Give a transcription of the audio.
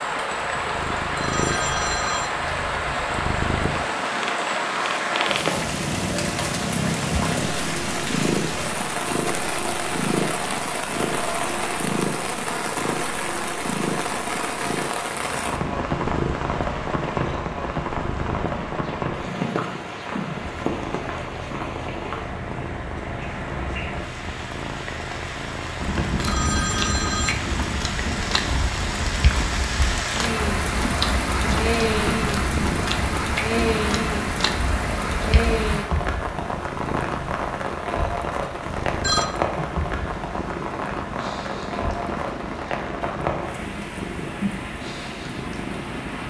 (no speech)